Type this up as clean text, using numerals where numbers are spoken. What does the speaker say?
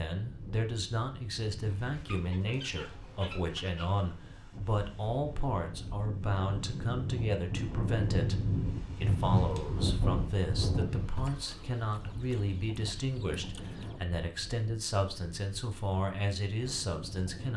Then, there does not exist a vacuum in nature, of which and on, but all parts are bound to come together to prevent it. It follows from this that the parts cannot really be distinguished, and that extended substance, insofar as it is substance, cannot